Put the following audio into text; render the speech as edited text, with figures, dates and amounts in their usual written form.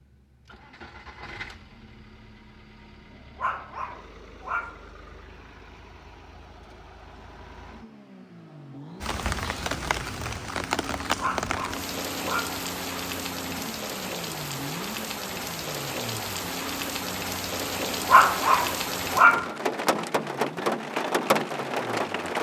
(no speech)